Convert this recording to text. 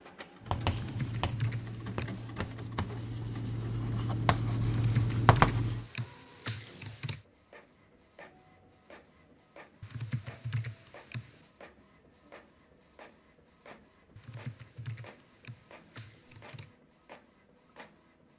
(no speech)